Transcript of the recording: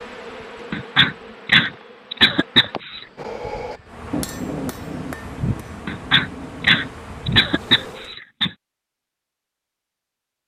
(no speech)